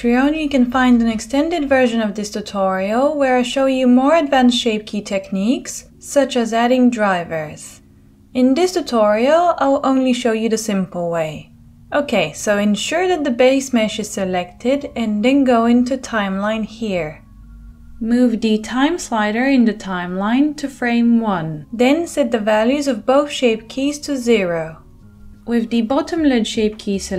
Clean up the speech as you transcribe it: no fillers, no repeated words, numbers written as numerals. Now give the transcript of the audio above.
Patreon, you can find an extended version of this tutorial where I show you more advanced shape key techniques, such as adding drivers. In this tutorial, I'll only show you the simple way. Okay, so ensure that the base mesh is selected and then go into timeline here. Move the time slider in the timeline to frame 1. Then set the values of both shape keys to 0. With the bottom lid shape key selected,